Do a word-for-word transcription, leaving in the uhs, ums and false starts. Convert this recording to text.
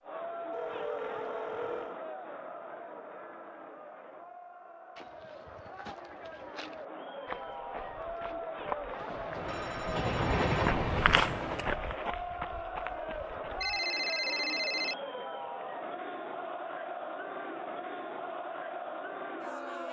(no speech)